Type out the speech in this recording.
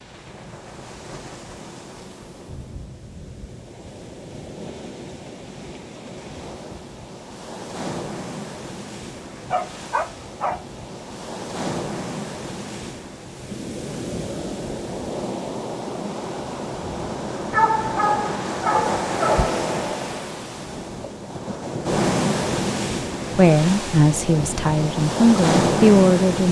where, as he was tired and hungry, he ordered